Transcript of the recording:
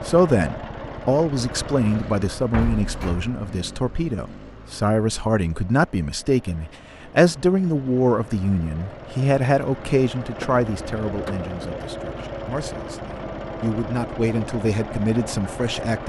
So then, all was explained by the submarine explosion of this torpedo. Cyrus Harding could not be mistaken, as during the War of the Union, he had had occasion to try these terrible engines of destruction mercilessly. You would not wait until they had committed some fresh act